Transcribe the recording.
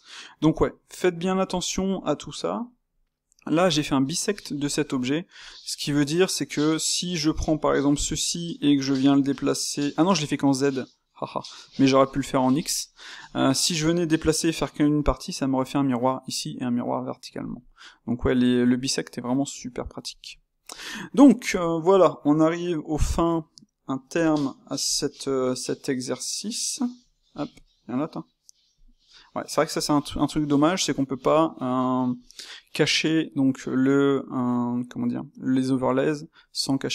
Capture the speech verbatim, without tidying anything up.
Donc ouais, faites bien attention à tout ça. Là, j'ai fait un bisect de cet objet, ce qui veut dire, c'est que si je prends par exemple ceci et que je viens le déplacer... Ah non, je l'ai fait qu'en Z, haha, mais j'aurais pu le faire en X. Euh, si je venais déplacer et faire qu'une partie, ça m'aurait fait un miroir ici et un miroir verticalement. Donc ouais, les, le bisect est vraiment super pratique. Donc euh, voilà, on arrive au fin, un terme à cette, euh, cet exercice. Hop, il y en a un. Ouais, c'est vrai que ça c'est un, un truc dommage, c'est qu'on peut pas euh, cacher donc le euh, comment dire les overlays sans cacher